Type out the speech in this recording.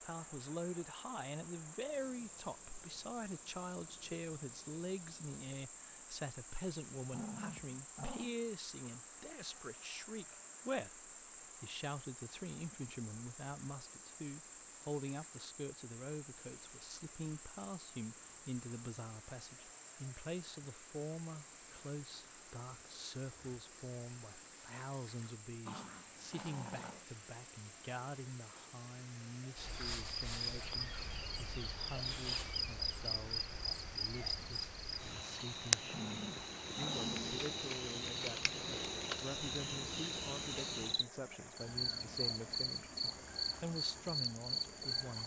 path was loaded high, and at the very top, beside a child's chair with its legs in the air, sat a peasant woman uttering piercing and desperate shriek. "Where?" he shouted to 3 infantrymen without muskets who, holding up the skirts of their overcoats, were slipping past him into the bazaar passage. In place of the former close dark circles formed by thousands of bees sitting back to back and guarding the high mystery of generations, he sees hundreds of dull, listless and sleeping shadows. These are particularly adapted, representing 2 contradictory conceptions by means of the same mixed image, and was strumming on it with one